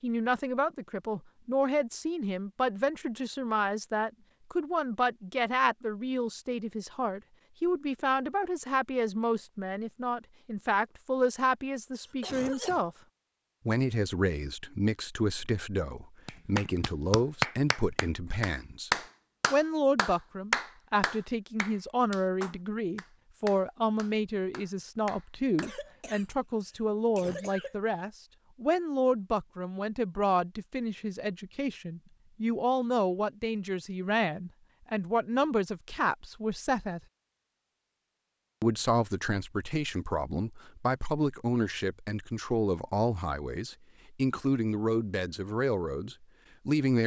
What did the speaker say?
He knew nothing about the cripple, nor had seen him, but ventured to surmise that, could one but get at the real state of his heart, he would be found about as happy as most men, if not, in fact, full as happy as the speaker himself. When it has raised, mix to a stiff dough, make into loaves, and put into pans. When Lord Buckram, after taking his honorary degree, for Alma Mater is a snob too, and truckles to a lord like the rest, when Lord Buckram went abroad to finish his education, you all know what dangers he ran, and what numbers of caps were set at. Would solve the transportation problem by public ownership and control of all highways, including the roadbeds of railroads, leaving their